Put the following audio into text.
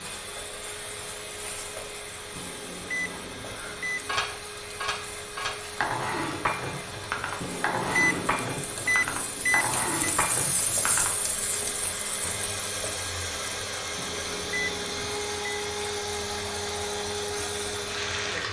(no speech)